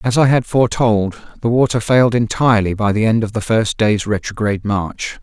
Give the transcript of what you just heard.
As I had foretold, the water failed entirely by the end of the first day's retrograde march.